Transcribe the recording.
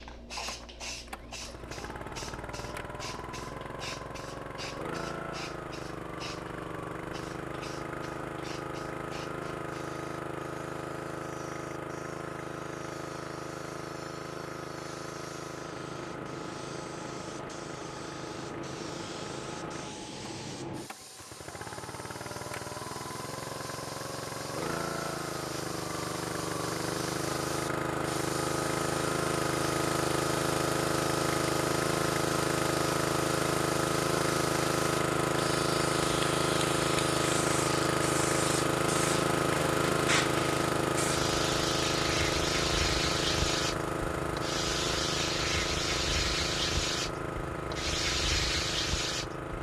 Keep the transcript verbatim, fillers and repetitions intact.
(no speech)